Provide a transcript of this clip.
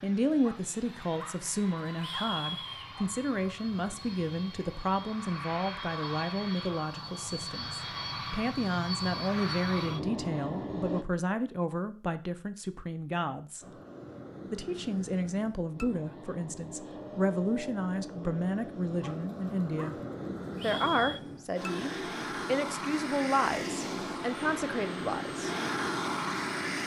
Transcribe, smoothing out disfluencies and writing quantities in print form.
In dealing with the city cults of Sumer and Akkad, consideration must be given to the problems involved by the rival mythological systems. Pantheons not only varied in detail, but were presided over by different supreme gods. The teachings and example of Buddha, for instance, revolutionized Brahmanic religion in India. "There are," said he, "inexcusable lies, and consecrated lies.